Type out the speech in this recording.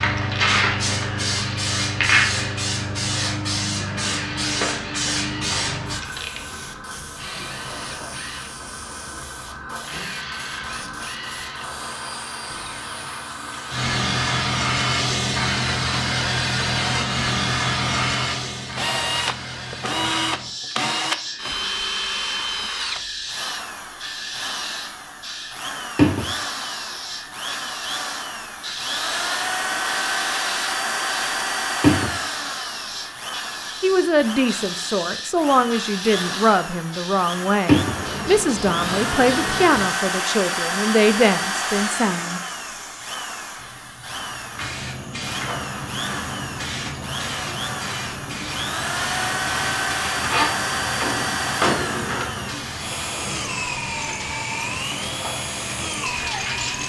A decent sort, so long as you didn't rub him the wrong way. Mrs. Donnelly played the piano for the children, and they danced and sang.